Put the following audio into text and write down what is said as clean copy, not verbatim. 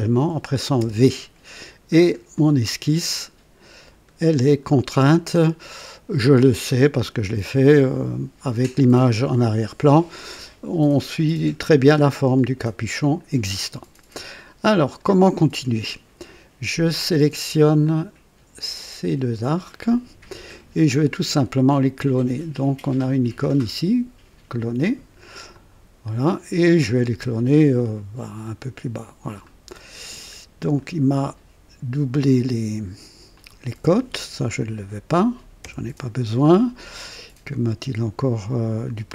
en pressant V. Et mon esquisse, elle est contrainte, je le sais parce que je l'ai fait avec l'image en arrière-plan. On suit très bien la forme du capuchon existant. Alors, comment continuer? Je sélectionne ces deux arcs et je vais tout simplement les cloner. Donc, on a une icône ici, cloner. Voilà, et je vais les cloner un peu plus bas. Voilà. Donc, il m'a doublé les côtes. Ça, je ne le veux pas. J'en ai pas besoin. Que m'a-t-il encore